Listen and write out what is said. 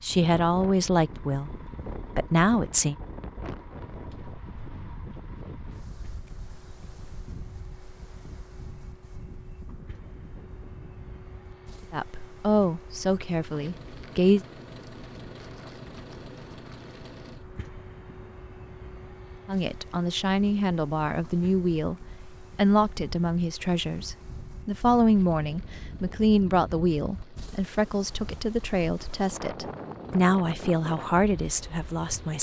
She had always liked Will, but now it seemed up. Oh, so carefully. Gaze. Hung it on the shining handlebar of the new wheel and locked it among his treasures. The following morning, McLean brought the wheel, and Freckles took it to the trail to test it. Now I feel how hard it is to have lost my